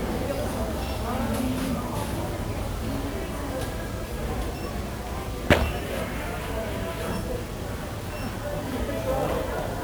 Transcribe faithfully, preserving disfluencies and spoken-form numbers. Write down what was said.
(no speech)